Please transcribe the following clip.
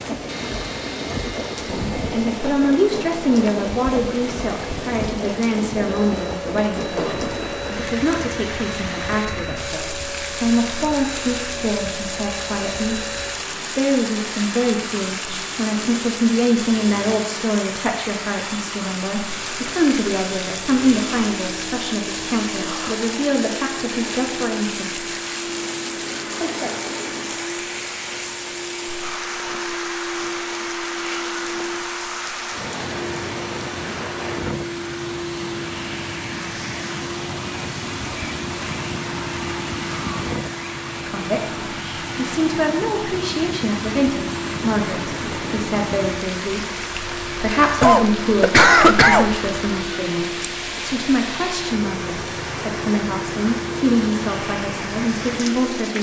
And to put on the loose dressing gown of wadded blue silk prior to the grand ceremonial of the wedding reception, which was not to take place until after that day. "I must fall asleep still," she said quietly. "Very weak and very foolish, when I think there can be anything in that old story to touch your heart, Mr. Wendell." He clung to the idea that some indefinable expression of his countenance would reveal the fact of his desperation. "Take this." "Convict?" "You seem to have no appreciation of the vintage, Margaret," he said very gravely. "Perhaps I have been foolish and presumptuous in these statements." "Answer to my question, Margaret," said Clement Austin, seating himself by her side and taking both her hands.